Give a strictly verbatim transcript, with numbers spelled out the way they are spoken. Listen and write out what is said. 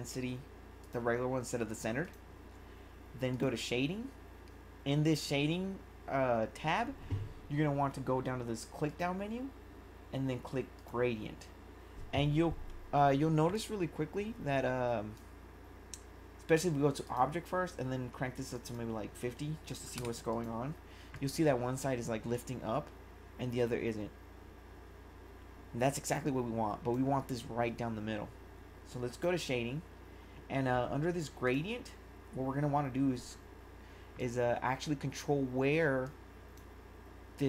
intensity, the regular one instead of the centered. Then go to shading. In this shading uh, tab, you're going to want to go down to this click down menu and then click gradient. And you'll uh, you'll notice really quickly that, um, especially if we go to object first and then crank this up to maybe like fifty just to see what's going on, you'll see that one side is like lifting up and the other isn't. And that's exactly what we want, but we want this right down the middle. So let's go to shading, and uh, under this gradient, what we're going to want to do is is uh, actually control where